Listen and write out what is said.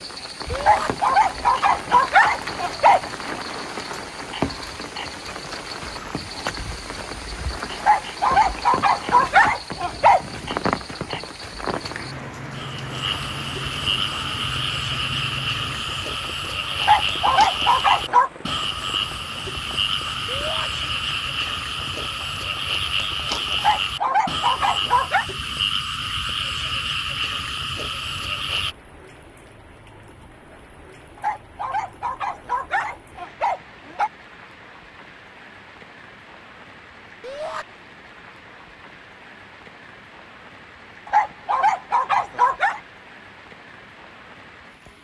(no speech)